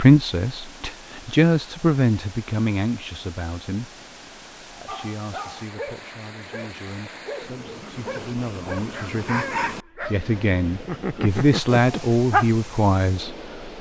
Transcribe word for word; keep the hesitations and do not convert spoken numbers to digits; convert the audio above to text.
princess, just to prevent her becoming anxious about him. She asked to see the potsherd as usual and substituted another on which was written, "Yet again, give this lad all he requires."